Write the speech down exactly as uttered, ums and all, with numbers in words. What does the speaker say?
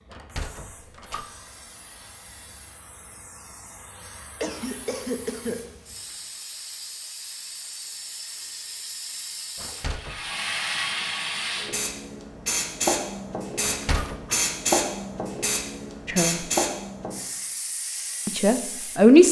Aici? Ai un